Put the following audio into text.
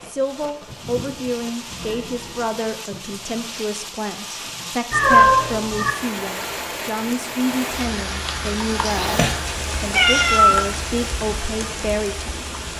Silva, overhearing, gave his brother a contemptuous glance. Sextet from Lucia, Johnny's greedy tenant, they knew well, and the bricklayer's big opaque baritone.